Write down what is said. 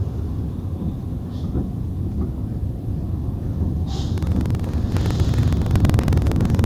(no speech)